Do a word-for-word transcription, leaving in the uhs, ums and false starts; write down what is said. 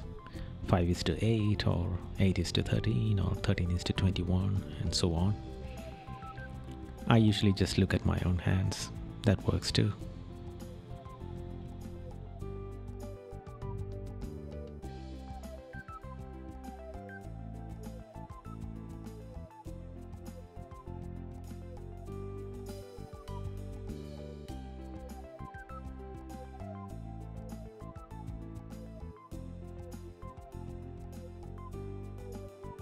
five is to eight, or eight is to thirteen, or thirteen is to twenty-one, and so on. I usually just look at my own hands. That works too.